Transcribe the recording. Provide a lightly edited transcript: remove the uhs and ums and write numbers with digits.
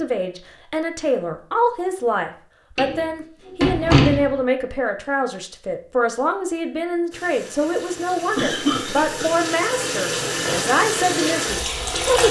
of age and a tailor all his life. But then, he had never been able to make a pair of trousers to fit for as long as he had been in the trade, so it was no wonder. But for master, as I said to Mrs.